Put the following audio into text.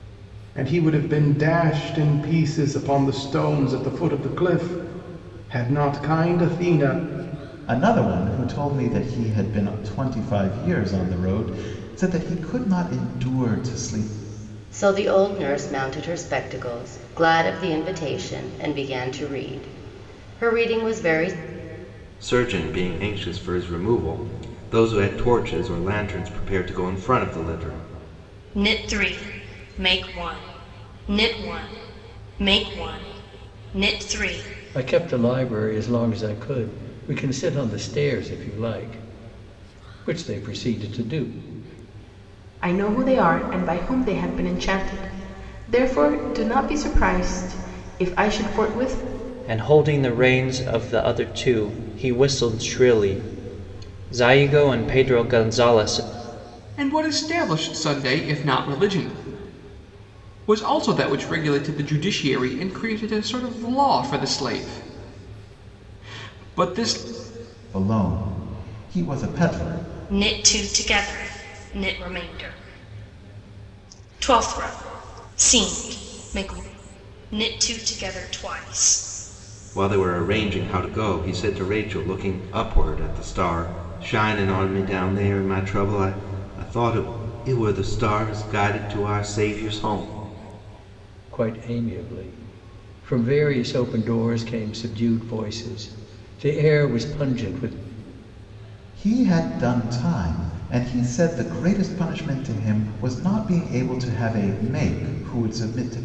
and he would have been dashed in pieces upon the stones at the foot of the cliff, had not kind Athena. Another one, who told me that he had been 25 years on the road, said that he could not endure to sleep. So the old nurse mounted her spectacles, glad of the invitation, and began to read. Her reading was very... Surgeon being anxious for his removal, those who had torches or lanterns prepared to go in front of the litter. Knit 3, make 1. Knit 1, make 1. Knit 3. I kept the library as long as I could. We can sit on the stairs if you like. Which they proceeded to do. I know who they are and by whom they have been enchanted. Therefore, do not be surprised if I should forthwith... And holding the reins of the other two, he whistled shrilly. Zayigo and Pedro Gonzalez. And what established Sunday, if not religion, was also that which regulated the judiciary and created a sort of law for the slave. But this... Alone. He was a peddler. Knit 2 together. Knit remainder. 12th row. Seamed. Make knit 2 together twice. While they were arranging how to go, he said to Rachel, looking upward at the star, "Shining on me down there in my trouble, I thought it were the stars guided to our Savior's home." Quite amiably. From various open doors came subdued voices. The air was pungent with... He had done time, and he said the greatest punishment to him was not being able to have a make who would submit to